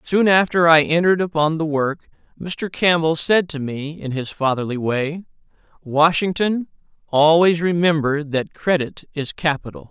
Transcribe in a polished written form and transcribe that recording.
Soon after I entered upon the work, Mr. Campbell said to me in his fatherly way, "Washington, always remember that credit is capital."